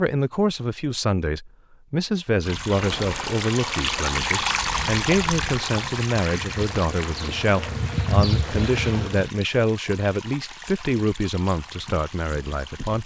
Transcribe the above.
In the course of a few Sundays, Mrs. Vezzis brought herself to overlook these blemishes, and gave her consent to the marriage of her daughter with Michel, on condition that Michel should have at least 50 rupees a month to start married life upon,